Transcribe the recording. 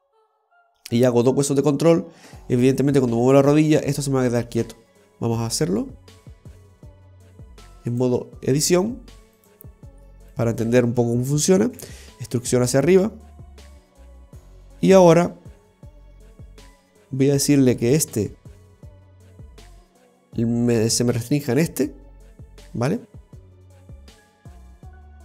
Y hago 2 huesos de control. Evidentemente cuando muevo la rodilla esto se me va a quedar quieto. Vamos a hacerlo en modo edición para entender un poco cómo funciona. Instrucción hacia arriba. Y ahora voy a decirle que este se me restrinja en este, ¿vale?